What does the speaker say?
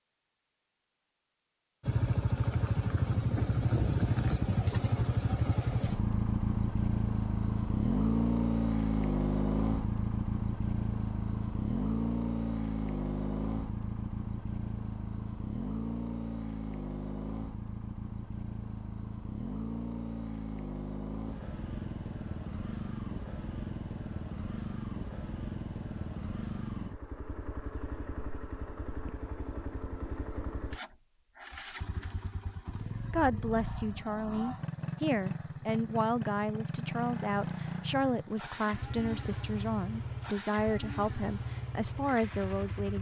God bless you, Charlie. Here, and while Guy lifted Charles out, Charlotte was clasped in her sister's arms, desire to help him as far as their roads lay